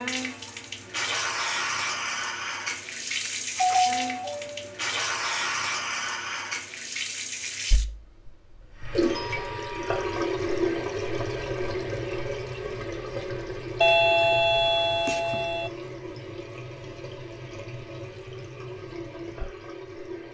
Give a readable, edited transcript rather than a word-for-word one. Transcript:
(no speech)